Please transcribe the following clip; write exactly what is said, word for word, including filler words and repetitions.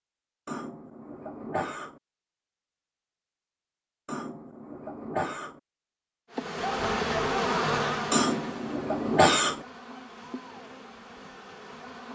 (no speech)